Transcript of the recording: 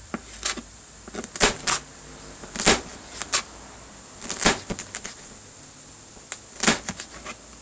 (no speech)